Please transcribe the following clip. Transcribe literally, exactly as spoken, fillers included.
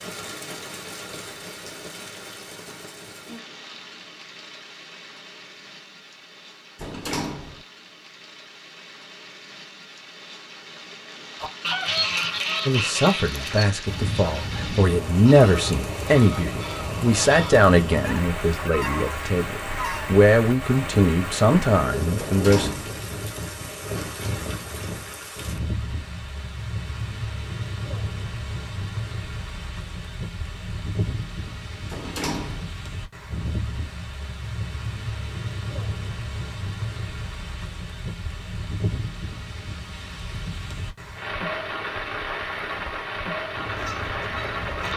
He suffered his basket to fall, for he had never seen any beauty. We sat down again with this lady at the table, where we continued some time conversing.